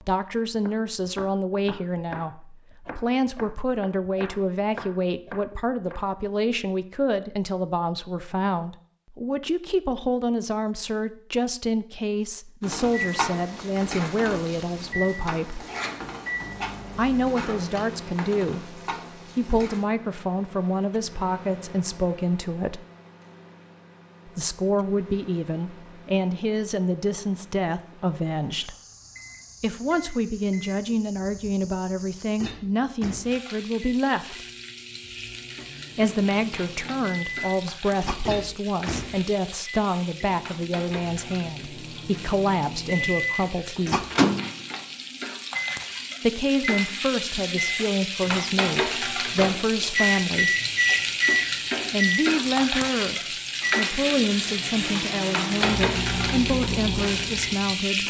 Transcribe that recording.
Doctors and nurses are on the way here now. Plans were put underway to evacuate what part of the population we could until the bombs were found. Would you keep a hold on his arm, sir, just in case? The soldier said, glancing warily at Ulf's blowpipe. I know what those darts can do. He pulled a microphone from one of his pockets and spoke into it. The score would be even, and his and the Dissent's death avenged. If once we begin judging and arguing about everything, nothing sacred will be left. As the magter turned, Ulf's breath pulsed once, and death stung the back of the other man's hand. He collapsed into a crumpled heap. The caveman first had this feeling for his mate, then for his family. And vive l'Empereur! Napoleon said something to Alexander, and both emperors dismounted,